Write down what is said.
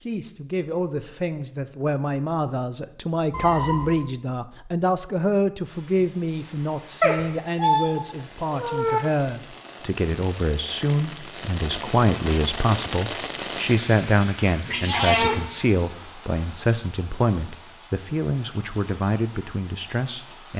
Please to give all the things that were my mother's to my cousin Brigida, and ask her to forgive me for not saying any words of parting to her. To get it over as soon and as quietly as possible, she sat down again and tried to conceal, by incessant employment, the feelings which were divided between distress